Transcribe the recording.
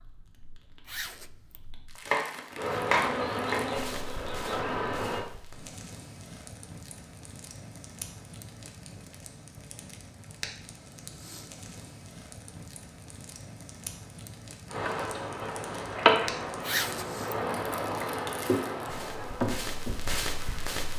(no speech)